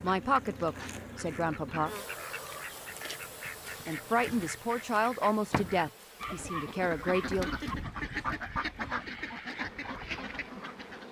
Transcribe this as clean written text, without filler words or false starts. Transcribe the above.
My pocketbook, said Grandpapa, and frightened this poor child almost to death. He seemed to care a great deal.